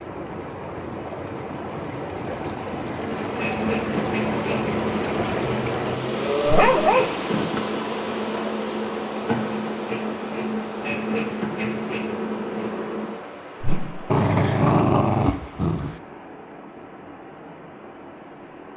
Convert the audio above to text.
(no speech)